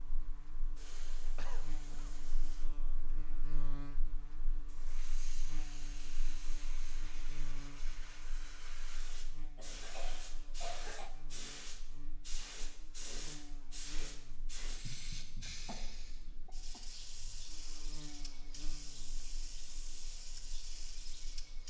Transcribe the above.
(no speech)